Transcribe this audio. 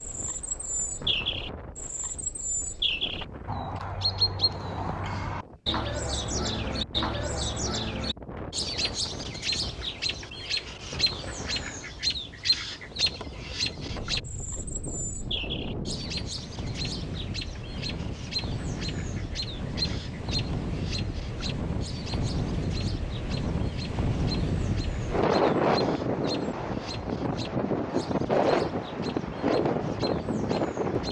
(no speech)